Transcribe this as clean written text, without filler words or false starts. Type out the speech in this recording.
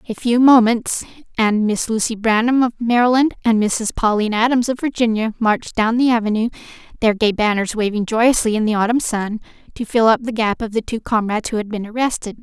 A few moments, and Miss Lucy Branham of Maryland and Mrs. Pauline Adams of Virginia marched down the avenue, their gay banners waving joyously in the autumn sun, to fill up the gap of the two comrades who had been arrested.